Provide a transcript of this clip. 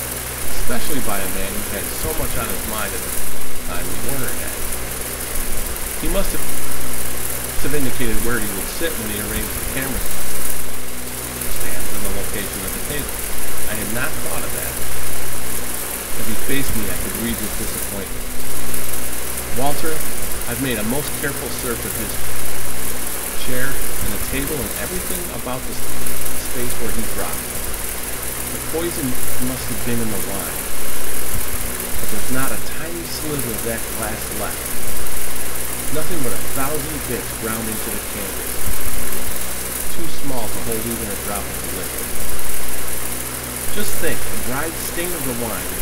especially by a man who had so much on his mind at the time Warner had. He must have indicated where he would sit when he arranged the camera stands and the location of the table. I had not thought of that. As he faced me, I could read his disappointment. Walter, I've made a most careful search of his chair and the table and everything about the space where he dropped. The poison must have been in the wine, but there's not a tiny sliver of that glass left. Nothing but 1,000 bits ground into the canvas, too small to hold even a drop of the liquid. Just think, the dried stain of the wine